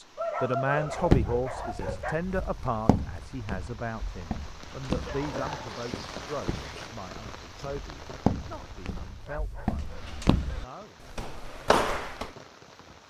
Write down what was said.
that a man's hobby horse is as tender a part as he has about him, and that these unprovoked strokes of my Uncle Toby could not be unfelt by them. No.